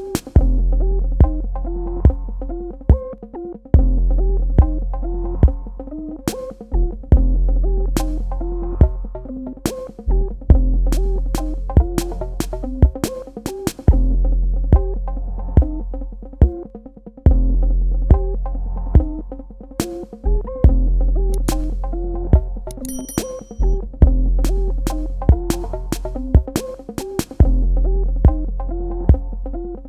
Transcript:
(no speech)